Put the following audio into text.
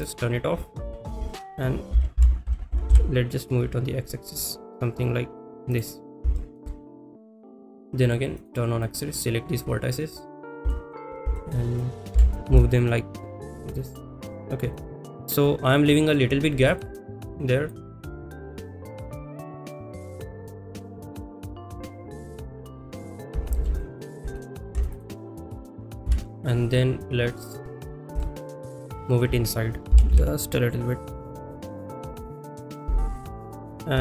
Let's turn it off and let's just move it on the x-axis, something like this. Then again turn on axis, select these vertices and move them like this. Okay, so I am leaving a little bit gap there. And then let's move it inside just a little bit.